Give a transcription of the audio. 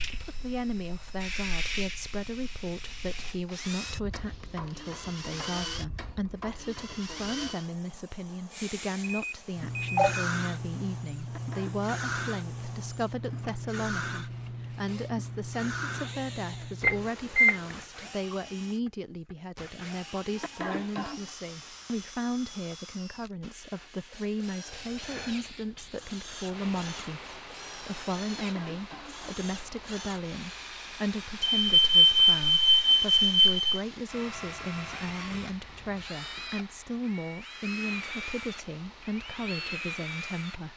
To put the enemy off their guard, he had spread a report that he was not to attack them until some days after, and the better to confirm them in this opinion, he began not the action during the evening. They were at length discovered at Thessalonica, and as the sentence of their death was already pronounced, they were immediately beheaded and their bodies thrown into the sea. We found here the concurrence of the three most fatal incidents that can befall a monarchy: a foreign enemy, a domestic rebellion, and a pretender to his crown. But he enjoyed great resources in his army and treasure, and still more in the intrepidity and courage of his own temper.